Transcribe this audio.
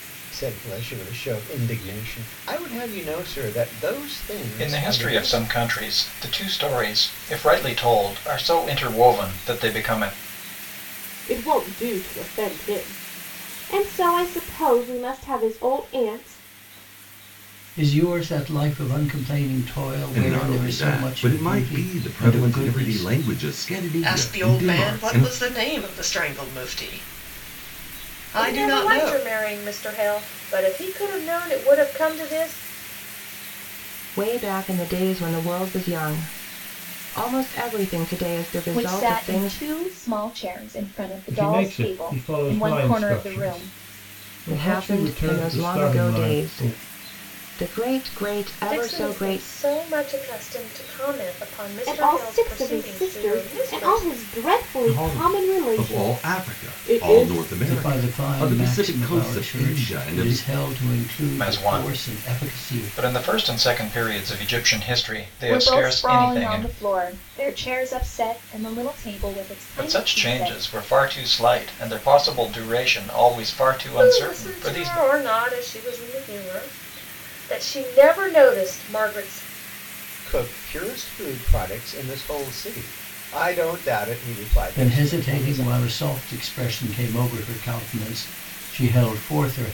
said Felicia with a show of indignation. I would have you know, sir, that those things... In the history of some countries, the two stories, if rightly told, are so interwoven that they become a... It won't do to offend him. And so I suppose we must have his old aunt's. Is yours that life of uncomplaining toil wherein there is so much but it might be the prevalent in everyday languages, Scandinavia, asked the old man what was the name of the strangled mufti. I do not know. I never liked her marrying Mr. Hale, but if he could have known it would have come to this. Way back in the days when the world was young. Almost everything today is the result of things... We sat in 2 small chairs in front of the doll's table in one corner of the room. It happened in those long ago days. The great, ever so great... so much accustomed to comment upon Mr. And all 6 of his sisters, and all his dreadfully common relations. Of all Africa, all North America, on the Pacific coast of Asia, and it is held to include the force and efficacy. But in the first and second periods of Egyptian history, they have scarce anything on the floor, their chairs upset, and the little table with its... But such changes were far too slight, and their possible duration always far too uncertain for these... or not, as she was in the humor. That she never noticed Margaret's cook purest food products in this whole city. I don't doubt it, he replied. Then hesitating while a soft expression came over her countenance, she held forth her